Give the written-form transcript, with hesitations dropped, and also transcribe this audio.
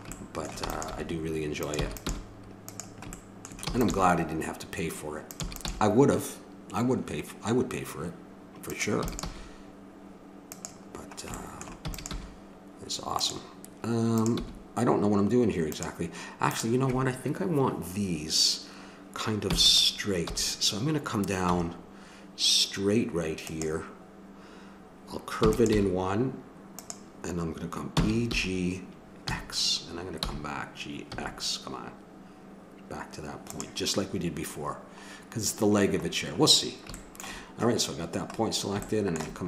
but I do really enjoy it. And I'm glad I didn't have to pay for it. I would have. I would pay for it, for sure. But it's awesome. I don't know what I'm doing here exactly. Actually, you know what? I think I want these kind of straight. So I'm going to come down straight right here. I'll curve it in one, and I'm going to come EGX, and I'm going to come back GX. Come on, back to that point, just like we did before, because it's the leg of the chair. We'll see. All right, so I got that point selected, and then come